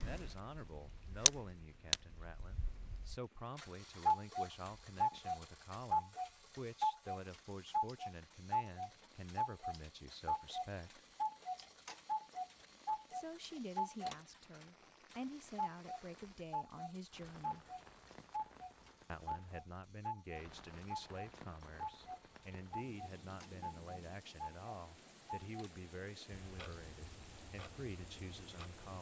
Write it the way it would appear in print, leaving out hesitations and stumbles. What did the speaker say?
That is honorable, noble in you, Captain Rattlin, so promptly to relinquish all connection with a calling, which, though it affords fortune and command, can never permit you self-respect. So she did as he asked her, and he set out at break of day on his journey. Rattlin had not been engaged in any slave commerce, and indeed had not been in the late action at all, that he would be very soon liberated, and free to choose his own calling.